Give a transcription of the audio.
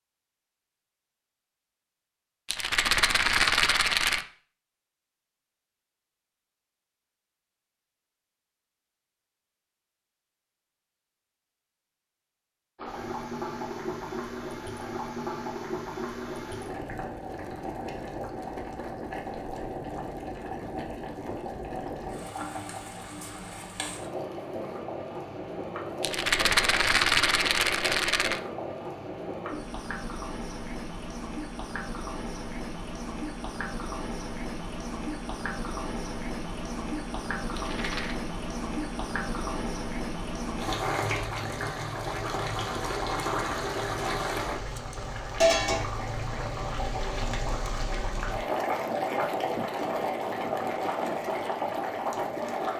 (no speech)